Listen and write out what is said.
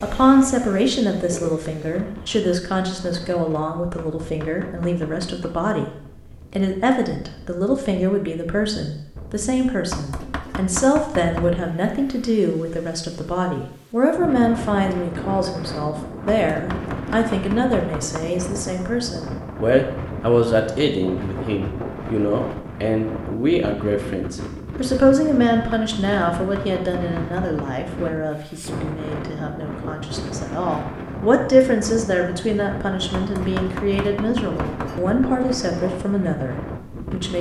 Upon separation of this little finger, should this consciousness go along with the little finger and leave the rest of the body, it is evident the little finger would be the person, the same person, and self then would have nothing to do with the rest of the body. Wherever man finds when he calls himself, there, I think another may say is the same person. Well, I was at Eden with him, and we are great friends. For supposing a man punished now for what he had done in another life, whereof he could be made to have no consciousness at all, what difference is there between that punishment and being created miserable? One part is separate from another, which may